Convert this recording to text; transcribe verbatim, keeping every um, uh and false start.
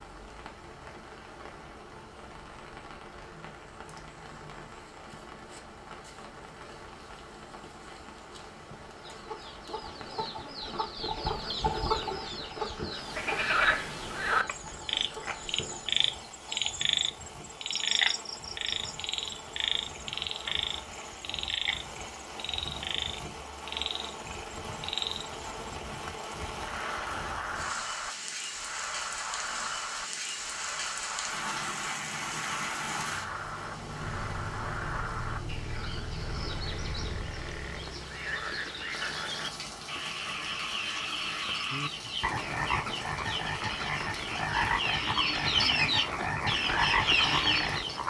(no speech)